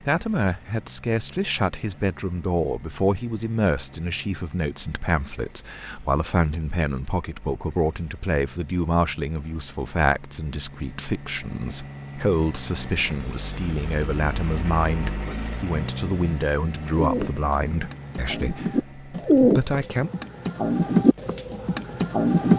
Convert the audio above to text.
Latimer had scarcely shut his bedroom door before he was immersed in a sheaf of notes and pamphlets, while a fountain pen and pocket book were brought into play for the due marshalling of useful facts and discreet fictions. Cold suspicion was stealing over Latimer's mind. He went to the window and drew up the blind. "Ashley, but I can't."